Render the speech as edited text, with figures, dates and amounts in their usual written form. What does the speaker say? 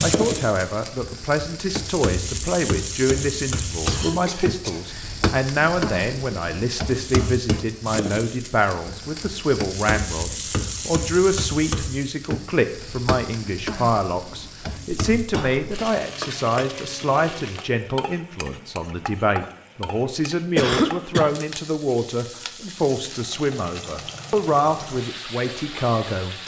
I thought, however, that the pleasantest toys to play with during this interval were my pistols, and now and then when I listlessly visited my loaded barrels with the swivel ramrods, or drew a sweet musical click from my English firelocks, it seemed to me that I exercised a slight and gentle influence on the debate. The horses and mules were thrown into the water and forced to swim over, the raft with its weighty cargo